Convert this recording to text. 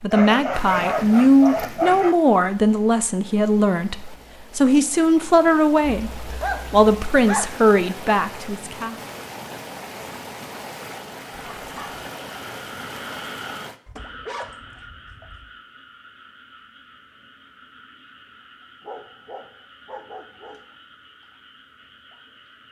But the magpie knew no more than the lesson he had learned, so he soon fluttered away, while the prince hurried back to his castle.